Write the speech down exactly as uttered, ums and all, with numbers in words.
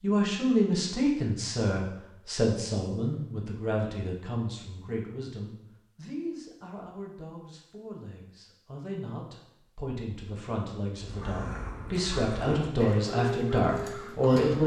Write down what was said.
"You are surely mistaken, sir," said Solomon, with the gravity that comes from great wisdom. "These are our dog's forelegs, are they not?" pointing to the front legs of the dog. "Be swept out of doors after dark, or it will